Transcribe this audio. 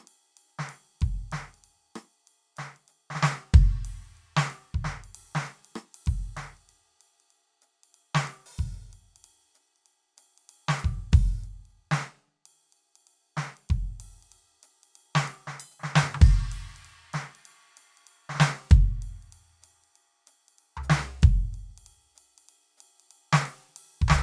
(no speech)